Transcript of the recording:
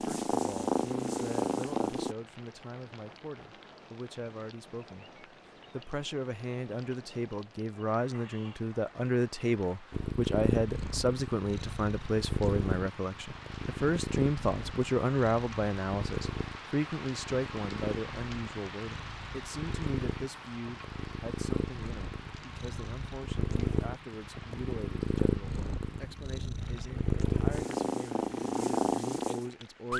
First of all is that little episode from the time of my courting, of which I have already spoken. The pressure of a hand under the table gave rise in the dream to the under the table, which I had subsequently to find a place for in my recollection. The first dream thoughts, which are unraveled by analysis, frequently strike one by their unusual wording. It seemed to me that this view had something in it, because the unfortunate view afterwards mutilated the general word. Explanation is in entire disagreement with the view that the dream owes its origin